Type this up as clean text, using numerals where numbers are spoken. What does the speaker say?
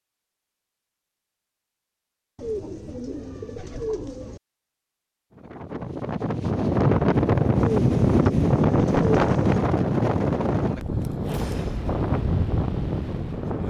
(no speech)